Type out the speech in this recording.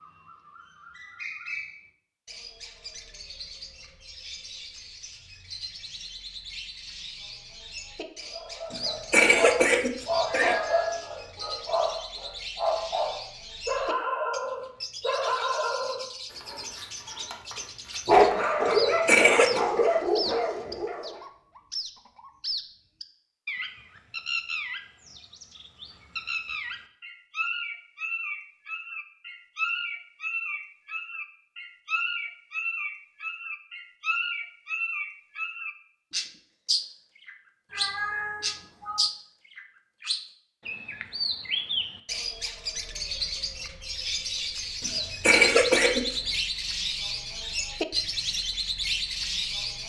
(no speech)